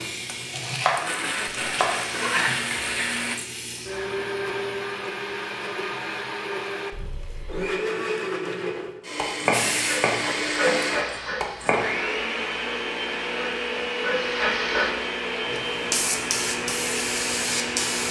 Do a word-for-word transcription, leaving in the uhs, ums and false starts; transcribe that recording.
(no speech)